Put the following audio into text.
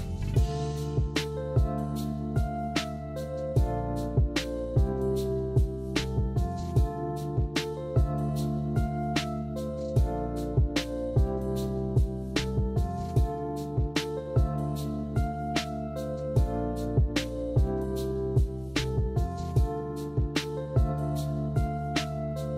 (no speech)